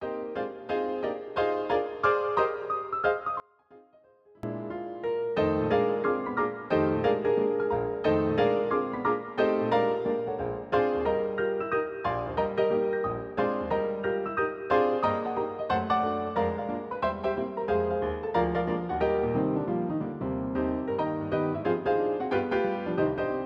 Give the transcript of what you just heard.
(no speech)